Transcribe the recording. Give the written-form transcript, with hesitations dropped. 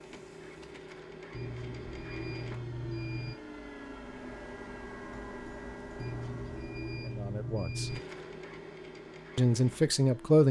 And on at once. And fixing up clothing